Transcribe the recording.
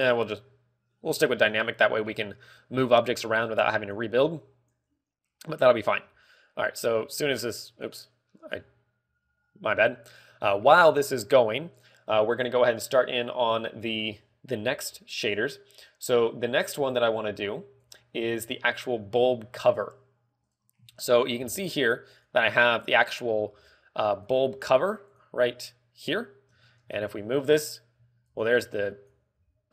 we'll stick with dynamic. That way we can move objects around without having to rebuild. But that'll be fine. All right, so as soon as this, my bad. While this is going, we're going to go ahead and start in on the next shaders. So the next one that I want to do is the actual bulb cover. So you can see here that I have the actual bulb cover right here. And if we move this, well, there's the